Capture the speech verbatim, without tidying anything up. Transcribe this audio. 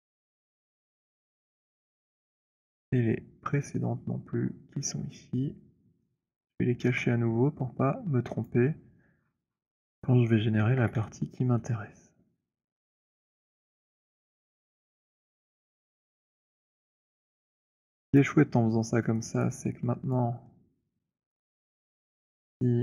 et les précédentes non plus qui sont ici. Je vais les cacher à nouveau pour pas me tromper quand je vais générer la partie qui m'intéresse. Ce qui est chouette en faisant ça comme ça, c'est que maintenant, si